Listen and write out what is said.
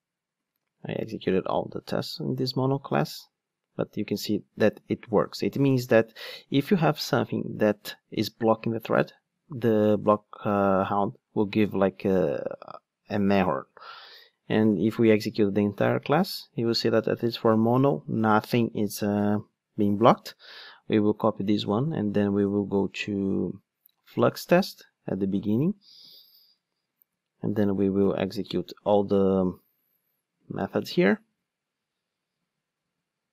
I executed all the tests in this mono class, but you can see that it works. It means that if you have something that is blocking the thread, the blockhound will give like an error. And if we execute the entire class, you will see that at least for mono, nothing is being blocked. We will copy this one, and then we will go to flux test at the beginning, and then we will execute all the methods here.